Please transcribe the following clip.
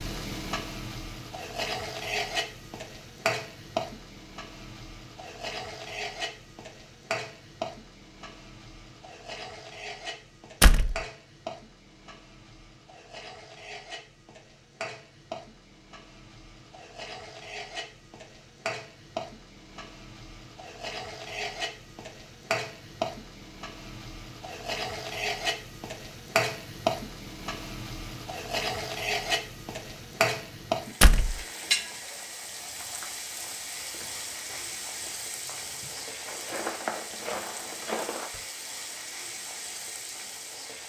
(no speech)